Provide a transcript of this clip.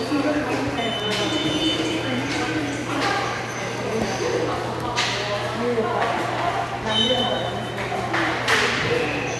(no speech)